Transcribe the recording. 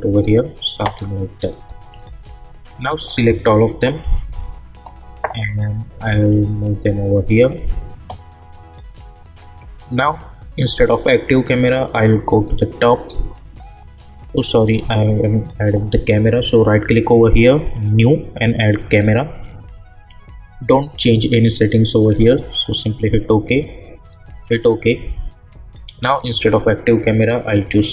over here, something like that. Now select all of them and I'll move them over here. Now instead of active camera, I'll go to the top. Oh sorry, I am adding the camera, so right click over here, new, and add camera. Don't change any settings over here, so simply hit OK. Now instead of active camera, I'll choose